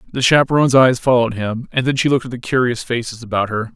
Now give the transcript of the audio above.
The chaperone's eyes followed him, and then she looked at the curious faces about her.